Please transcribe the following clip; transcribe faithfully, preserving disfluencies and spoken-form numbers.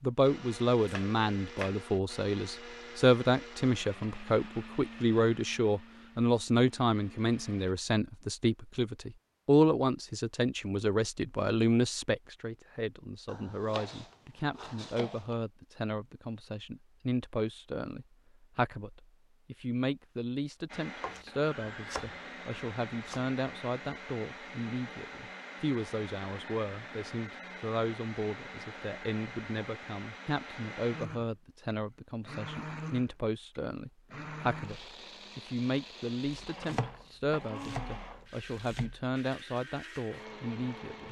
The boat was lowered and manned by the four sailors. Servadac, Timoshev and Procope were quickly rowed ashore and lost no time in commencing their ascent of the steep acclivity. All at once his attention was arrested by a luminous speck straight ahead on the southern horizon. The captain had overheard the tenor of the conversation and interposed sternly. "Hakkabut, if you make the least attempt to disturb our visitor, I shall have you turned outside that door immediately." Few as those hours were, there seemed to those on board as if their end would never come. The captain had overheard the tenor of the conversation and interposed sternly. "Hakkabut, if you make the least attempt to disturb our visitor, I shall have you turned outside that door immediately."